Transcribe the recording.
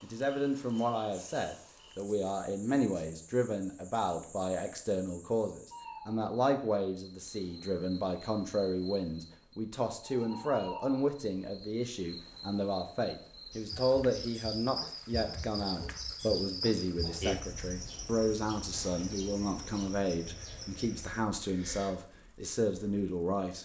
It is evident from what I have said that we are in many ways driven about by external causes, and that like waves of the sea driven by contrary winds, we toss to and fro, unwitting of the issue and of our fate. He was told that he had not yet gone out, but was busy with his secretary. Throws out a son who will not come of age, and keeps the house to himself. It serves the noodle right.